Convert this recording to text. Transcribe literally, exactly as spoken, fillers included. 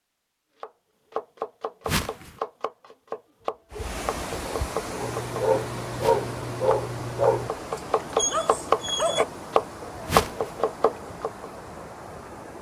(no speech)